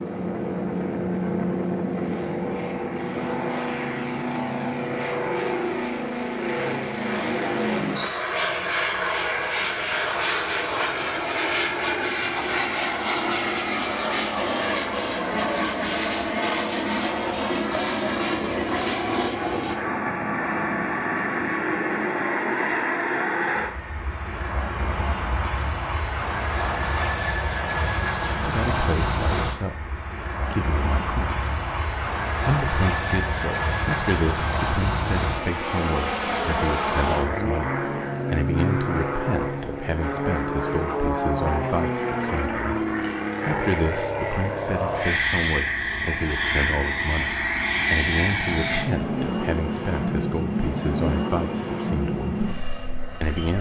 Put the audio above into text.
Place by yourself. Give me my coin. And the prince did so. After this, the prince set his face homeward as he had spent all his money, and he began to repent of having spent his gold pieces on advice that seemed worthless. After this, the prince set his face homeward as he had spent all his money, and he began to repent of having spent his gold pieces on advice that seemed worthless. And he began